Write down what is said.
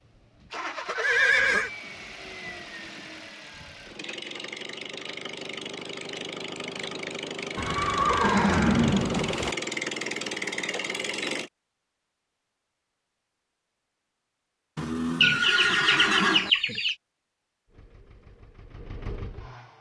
(no speech)